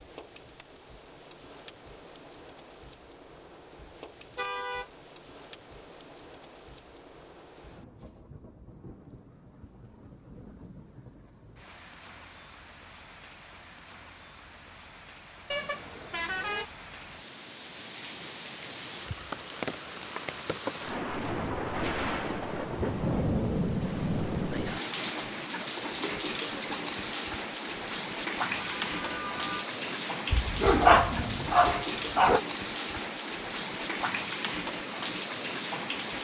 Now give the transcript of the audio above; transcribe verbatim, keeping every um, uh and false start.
Nice.